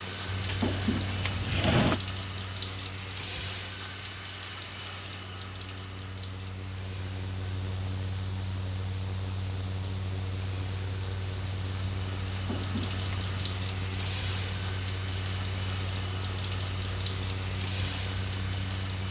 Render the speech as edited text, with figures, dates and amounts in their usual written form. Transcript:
(no speech)